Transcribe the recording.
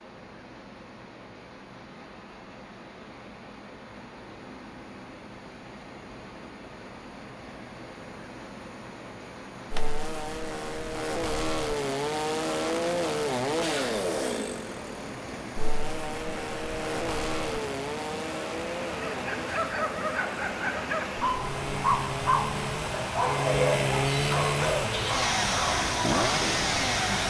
(no speech)